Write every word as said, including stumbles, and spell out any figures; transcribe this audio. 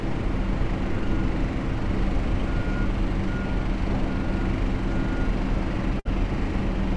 (no speech)